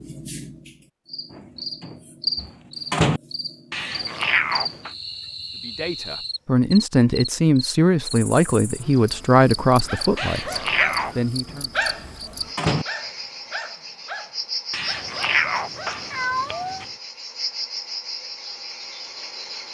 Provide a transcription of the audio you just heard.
Data. For an instant, it seemed seriously likely that he would stride across the footlights. Then he turned.